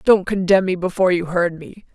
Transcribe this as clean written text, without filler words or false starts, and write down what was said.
Don't condemn me before you heard me.